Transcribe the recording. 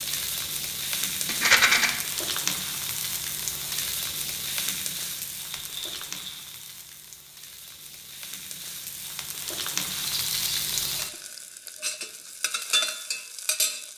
(no speech)